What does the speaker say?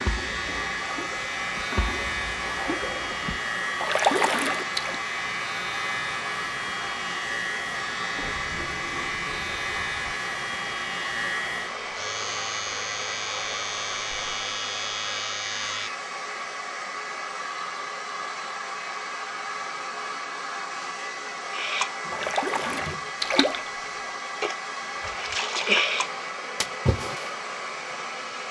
(no speech)